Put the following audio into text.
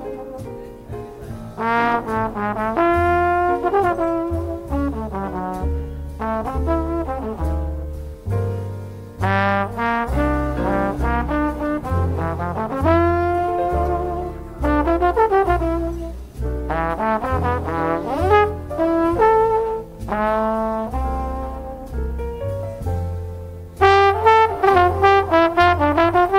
(no speech)